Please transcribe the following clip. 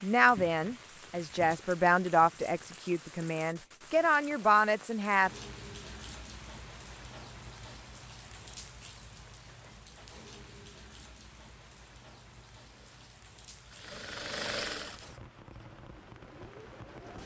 Now then, as Jasper bounded off to execute the command, get on your bonnets and hats.